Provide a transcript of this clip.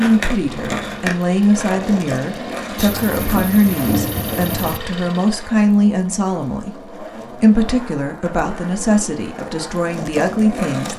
He pitied her, and laying aside the mirror, took her upon her knees and talked to her most kindly and solemnly, in particular about the necessity of destroying the ugly things